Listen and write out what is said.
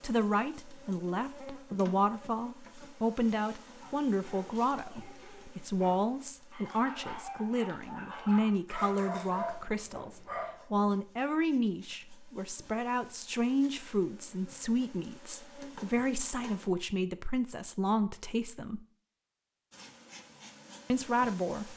To the right and left of the waterfall opened out a wonderful grotto, its walls and arches glittering with many-colored rock crystals, while in every niche were spread out strange fruits and sweetmeats, the very sight of which made the princess long to taste them. Prince Ratibor